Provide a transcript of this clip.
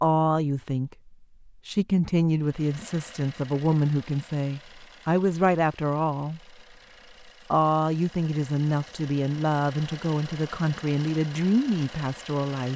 all you think," she continued with the insistence of a woman who can say, "I was right after all. All you think it is enough to be in love and to go into the country and lead a dreamy pastoral life.